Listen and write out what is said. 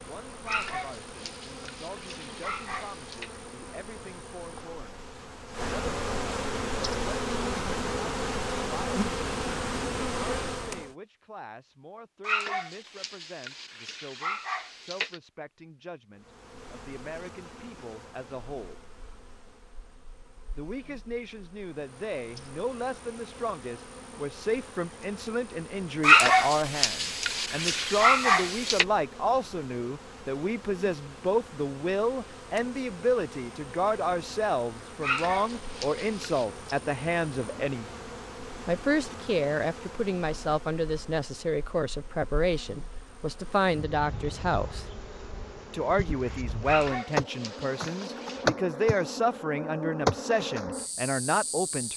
One class of artisans involved using judging promises to do everything foreign. Say which class more thoroughly misrepresents the sober, self-respecting judgment of the American people as a whole. The weakest nations knew that they, no less than the strongest, were safe from insolence and injury at our hands. And the strong and the weak alike also knew that we possessed both the will and the ability to guard ourselves from wrong or insult at the hands of any. My first care, after putting myself under this necessary course of preparation, was to find the doctor's house. To argue with these well-intentioned persons, because they are suffering under an obsession and are not open to